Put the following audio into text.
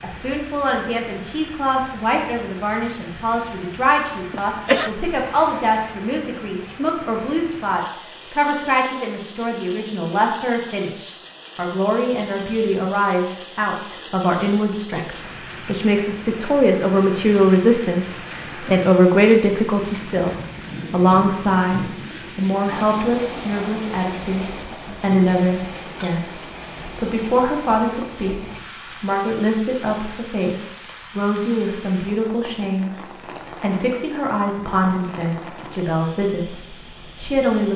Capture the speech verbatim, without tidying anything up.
A spoonful on a damp and cheesecloth, wiped over the varnish and polished with a dry cheesecloth, will pick up all the dust, remove the grease, smoke or blue spots, cover scratches, and restore the original luster finish. Our glory and our beauty arise out of our inward strength, which makes us victorious over material resistance and over greater difficulty still, alongside a more helpless, nervous attitude and another yes. But before her father could speak, Margaret lifted up her face, rosy with some beautiful shame, and fixing her eyes upon him said, "Mister Bell's visit." She had only